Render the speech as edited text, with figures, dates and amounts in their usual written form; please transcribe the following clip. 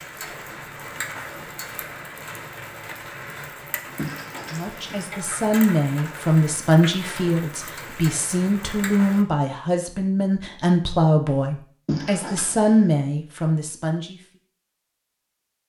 Much as the sun may from the spongy fields be seen to loom by husbandman and ploughboy, as the sun may from the spongy fields